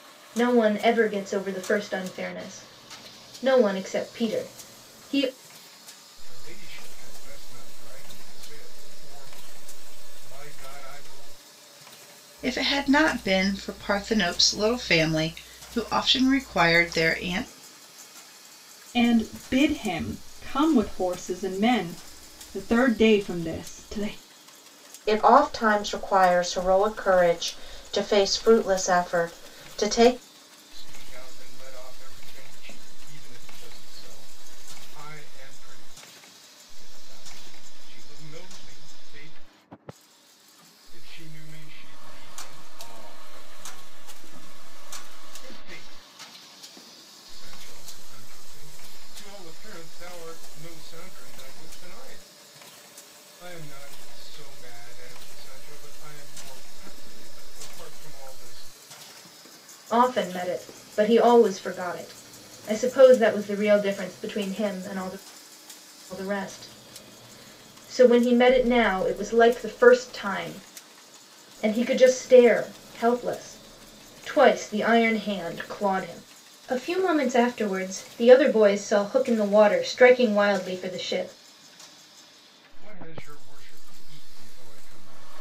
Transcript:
No one ever gets over the first unfairness. No one except Peter. He... If it had not been for Parthenope's little family, who often required their aunt and bid him come with horses and men the third day from this to the... It oft times requires heroic courage to face fruitless effort, to take... Often met it, but he always forgot it. I suppose that was the real difference between him and all the rest. So when he met it now, it was like the first time, and he could just stare, helpless. Twice the iron hand clawed him. A few moments afterwards, the other boys saw Hook in the water, striking wildly for the ship.